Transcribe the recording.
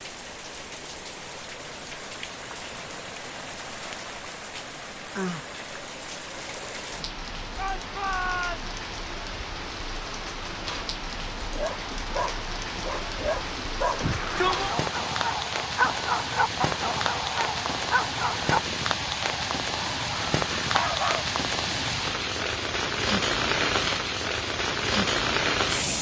(no speech)